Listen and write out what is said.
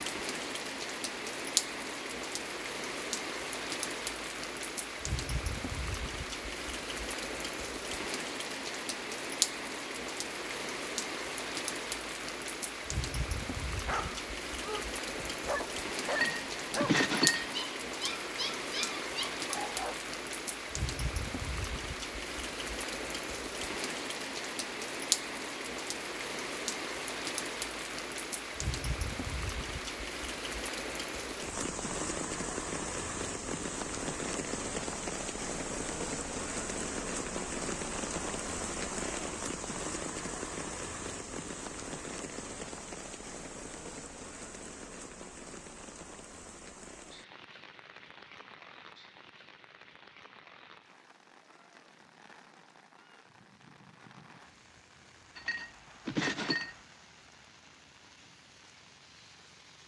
(no speech)